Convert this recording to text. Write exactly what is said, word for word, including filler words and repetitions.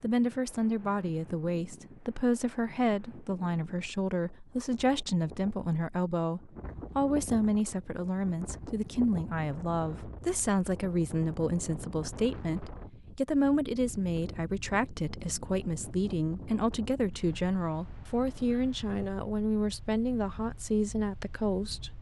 The bend of her slender body at the waist, the pose of her head, the line of her shoulder, the suggestion of dimple in her elbow, all were so many separate allurements to the kindling eye of love. This sounds like a reasonable and sensible statement, yet the moment it is made I retract it as quite misleading and altogether too general. Fourth year in China, when we were spending the hot season at the coast,